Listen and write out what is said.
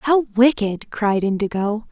"How wicked!" cried Indigo.